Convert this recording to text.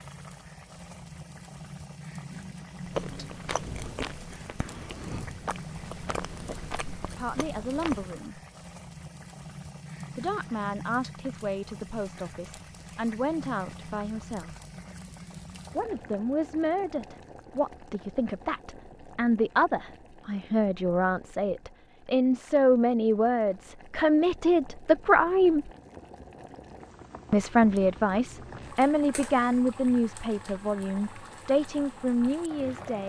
Partly as a lumber room. The dark man asked his way to the post office and went out by himself. One of them was murdered. What do you think of that? And the other, I heard your aunt say it in so many words, committed the crime. This friendly advice, Emily began with the newspaper volume dating from New Year's Day